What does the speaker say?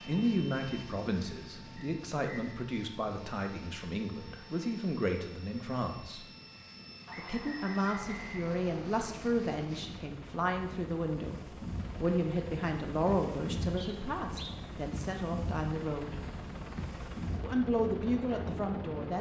In the United Provinces, the excitement produced by the tidings from England was even greater than in France. The kitten, a mass of fury and lust for revenge, came flying through the window. William hid behind a laurel bush till it had passed, then set off down the road. "Go and blow the bugle at the front door.